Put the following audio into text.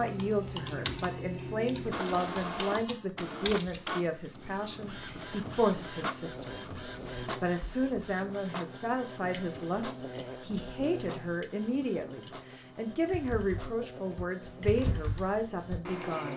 not yield to her, but inflamed with love and blinded with the vehemency of his passion, he forced his sister. But as soon as Amnon had satisfied his lust, he hated her immediately, and giving her reproachful words, bade her rise up and be gone.